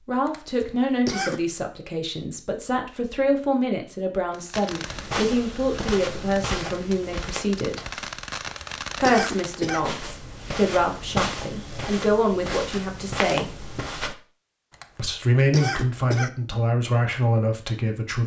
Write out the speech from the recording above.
Ralph took no notice of these supplications, but sat for 3 or 4 minutes in a brown study, looking thoughtfully at the person from whom they proceeded. "Curse Mr. Noggs," said Ralph sharply, "and go on with what you have to say." "Remain in confinement until I was rational enough to give a truthful